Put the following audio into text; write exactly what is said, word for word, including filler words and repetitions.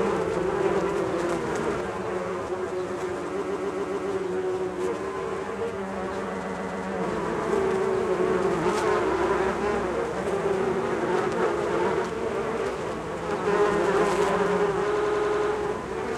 (no speech)